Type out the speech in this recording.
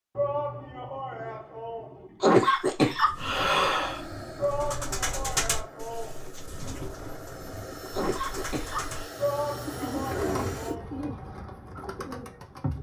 (no speech)